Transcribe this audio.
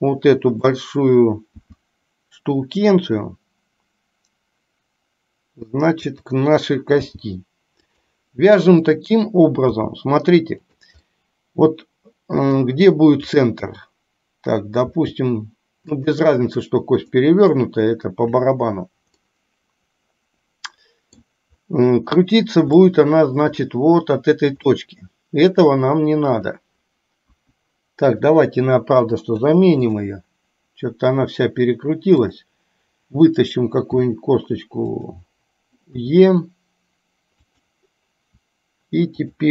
вот эту большую штукенцию, значит, к нашей кости. Вяжем таким образом. Смотрите, вот где будет центр. Так, допустим, ну, без разницы, что кость перевернутая, это по барабану. Крутиться будет она, значит, вот от этой точки. Этого нам не надо. Так, давайте на правда, что заменим ее. Что-то она вся перекрутилась. Вытащим какую-нибудь косточку Е. И теперь